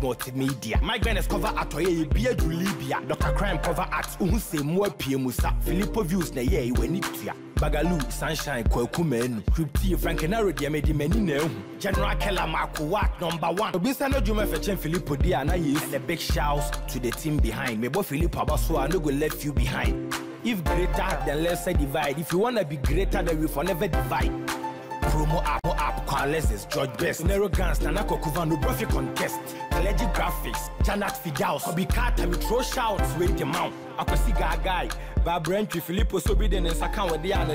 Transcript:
multimedia. Migrants cover atoye bia Julibia. Dr. Crime cover acts unse more PMusa. Filippo views na ye wenitia. Bagaloo, Sunshine, Kwekumen, Crypti, Frankenaro, Diamedi Menino, General Keller Marco Watt, #1. Obisano Juma Fetchen Filippo Diana, and a big shout to the team behind. Me both Filippo Abaso, I no go left you behind. If greater, then lesser divide. If you wanna be greater, then we for never divide. Promo app, Carles's George Best, Nero Gans, Tanako Kuvano, Profit Contest, Allergic Graphics, Janak Fidaus, Obikata, we throw shouts, wait the mount. Akosiga guy, Barbara Entry, Filippo Sobiden, and Sakan with the